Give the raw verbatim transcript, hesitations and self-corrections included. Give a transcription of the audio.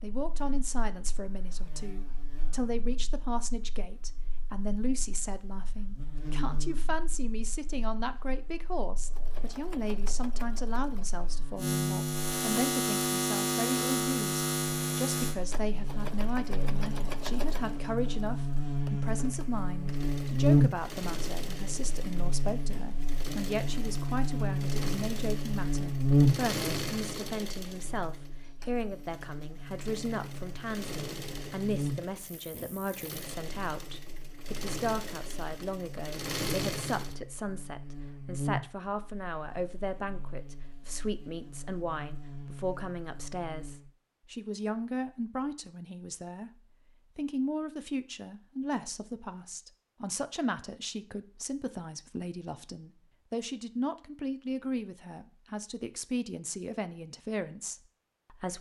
They walked on in silence for a minute or two, till they reached the parsonage gate, and then Lucy said, laughing, "Can't you fancy me sitting on that great big horse?" But young ladies sometimes allow themselves to fall in love, and then to think themselves very ill-used, just because they have had no idea in their head. She had had courage enough and presence of mind to joke about the matter when her sister-in-law spoke to her, and yet she was quite aware that it was no joking matter. Further, Mister Fenton himself, hearing of their coming, had ridden up from Tansley, and missed the messenger that Marjorie had sent out. It was dark outside long ago. They had supped at sunset, and sat for half an hour over their banquet of sweetmeats and wine before coming upstairs. She was younger and brighter when he was there, thinking more of the future and less of the past. On such a matter she could sympathise with Lady Lufton, though she did not completely agree with her as to the expediency of any interference.